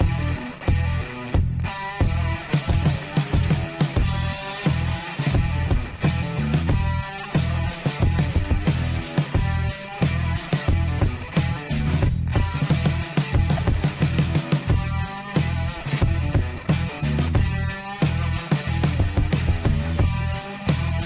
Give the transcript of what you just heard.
(no speech)